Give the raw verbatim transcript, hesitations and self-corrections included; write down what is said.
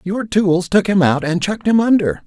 Your tools took him out and chucked him under.